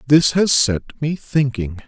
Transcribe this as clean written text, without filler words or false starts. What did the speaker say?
This has set me thinking.